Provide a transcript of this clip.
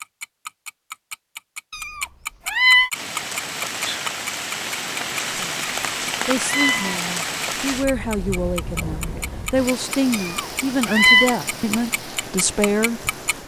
They sleep now. Beware how you awaken them. They will sting you, even unto death. Despair,